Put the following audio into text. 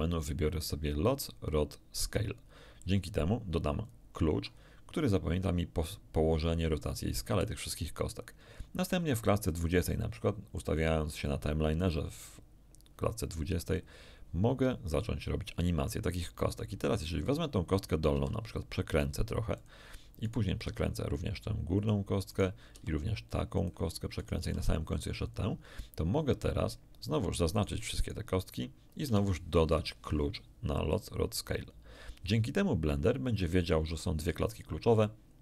menu wybiorę sobie Lots Rod Scale. Dzięki temu dodam klucz, który zapamięta mi położenie, rotację i skalę tych wszystkich kostek. Następnie w klatce 20 na przykład, ustawiając się na timelinerze w klatce 20, mogę zacząć robić animację takich kostek. I teraz jeżeli wezmę tą kostkę dolną, na przykład przekręcę trochę i później przekręcę również tę górną kostkę i również taką kostkę przekręcę i na samym końcu jeszcze tę, to mogę teraz znowuż zaznaczyć wszystkie te kostki i znowuż dodać klucz na Lots Rod Scale. Dzięki temu Blender będzie wiedział, że są dwie klatki kluczowe